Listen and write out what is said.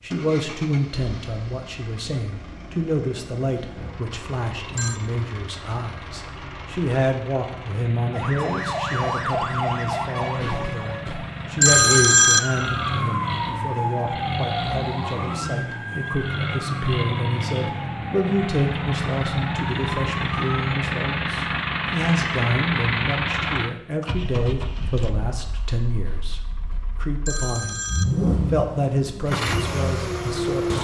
She was too intent on what she was saying to notice the light which flashed in the Major's eyes. She had walked with him on the hills, she had accompanied him as far as the hill. She had waved her hand to him before they walked quite out of each other's sight. They quickly disappeared, and he said, "Will you take Miss Lawson to the refreshment room, Miss Lawrence? He has dined and lunched here every day for the last 10 years. Creep upon him, felt that his presence was a sort of